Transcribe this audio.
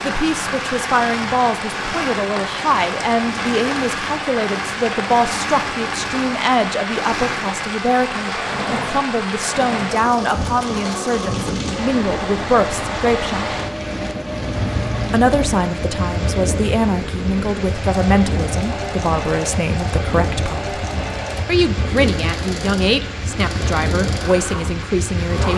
The piece which was firing balls was pointed a little high, and the aim was calculated so that the ball struck the extreme edge of the upper crust of the barricade and crumbled the stone down upon the insurgents, mingled with bursts of grapeshot. Another sign of the times was the anarchy mingled with governmentalism, the barbarous name of the correct part. "What are you grinning at, you young ape?" snapped the driver, voicing his increasing irritation.